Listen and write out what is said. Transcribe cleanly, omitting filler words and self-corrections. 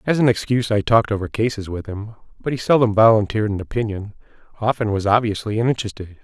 As an excuse, I talked over cases with him, but he seldom volunteered an opinion, often was obviously uninterested.